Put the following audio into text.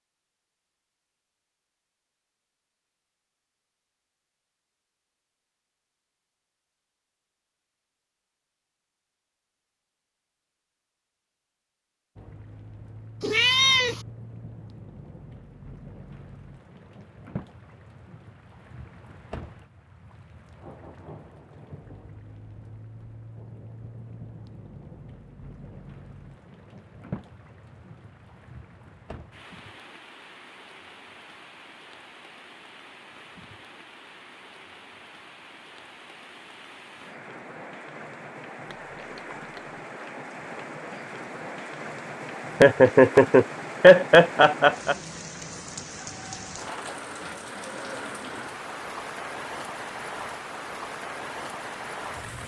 (no speech)